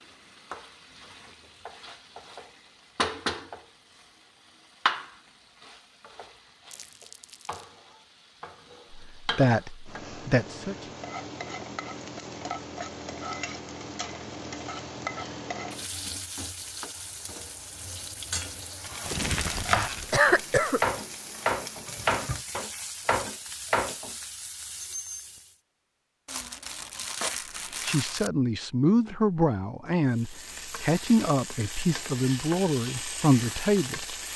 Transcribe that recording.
That's such... She suddenly smoothed her brow and, catching up a piece of embroidery from the table,